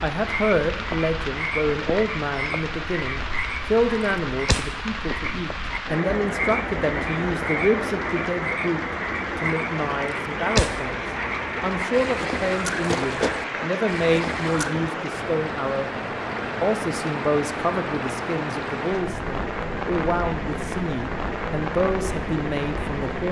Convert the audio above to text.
I had heard a legend where an old man in the beginning killed an animal for the people to eat, and then instructed them to use the ribs of the dead brute to make knives and arrow points. I'm sure that the plains Indians never made nor used the stone arrow. Also seen bows covered with the skins of the bull snake, or wound with sinew, and bows have been made from the horn